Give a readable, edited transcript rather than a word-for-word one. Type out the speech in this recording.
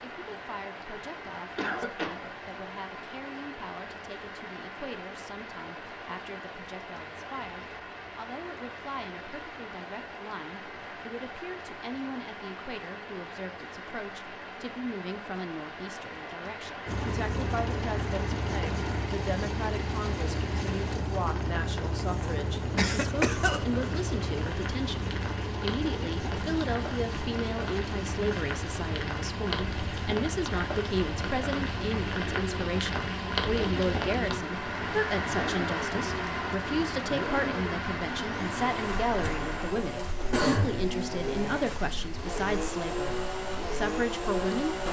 If we could fire a projectile from Japan that would have a carrying power to take it to the equator sometime after the projectile was fired, although it would fly in a perfectly direct line, it would appear to anyone at the equator who observed its approach to be moving from a northeasterly direction. Protected by the president's plane, the Democratic Congress continued to block national suffrage. He spoke and was listened to with attention. Immediately, a Philadelphia Female Anti-Slavery Society was formed, and Mrs. Mott became its president and its inspiration. William Lloyd Garrison, hurt at such injustice, refused to take part in the convention and sat in the gallery with the women, deeply interested in other questions besides slavery. Suffrage for women